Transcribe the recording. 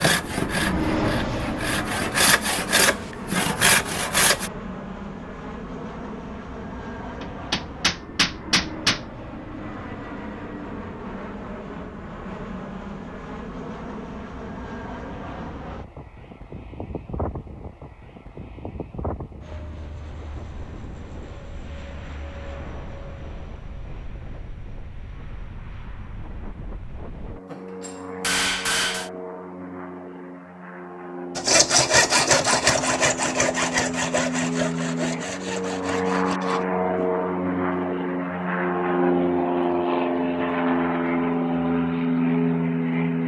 (no speech)